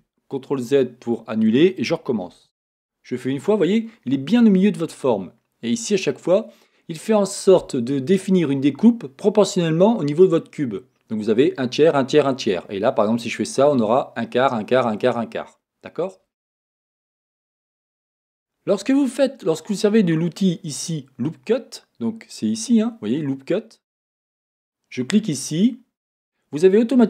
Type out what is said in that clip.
CTRL Z pour annuler et je recommence. Je fais une fois, vous voyez, il est bien au milieu de votre forme. Et ici, à chaque fois, il fait en sorte de définir une découpe proportionnellement au niveau de votre cube. Donc vous avez un tiers, un tiers, un tiers. Et là, par exemple, si je fais ça, on aura un quart, un quart, un quart, un quart. D'accord ? Lorsque vous servez de l'outil ici Loop Cut, donc c'est ici, vous voyez, Loop Cut, je clique ici, vous avez automatiquement